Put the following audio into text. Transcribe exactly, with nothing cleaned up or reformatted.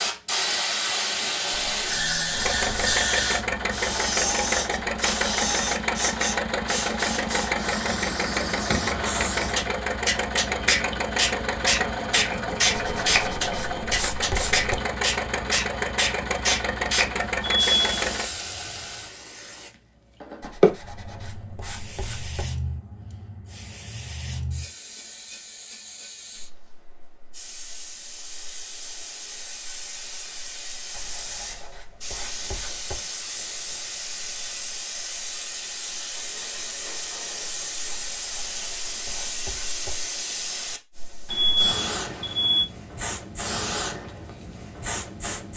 (no speech)